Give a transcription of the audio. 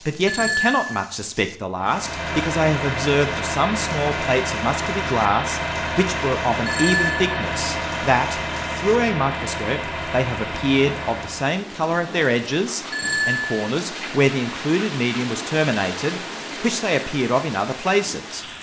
But yet I cannot much suspect the last, because I have observed some small plates of Muscovy glass, which were of an even thickness, that, through a microscope, they have appeared of the same colour at their edges and corners where the included medium was terminated, which they appeared of in other places.